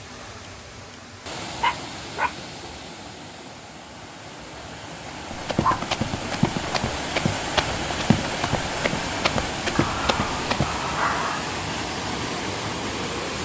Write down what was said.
(no speech)